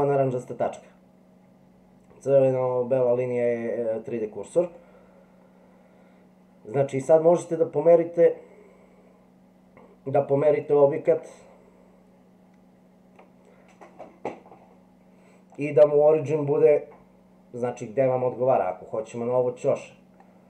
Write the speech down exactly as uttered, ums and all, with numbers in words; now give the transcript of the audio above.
naranđasta tačka. Crveno-bela linija je tri D kursor. Znači sad možete da pomerite da pomerite objekat i da mu origin bude, znači gde vam odgovara, ako hoćemo na ovo ćoše.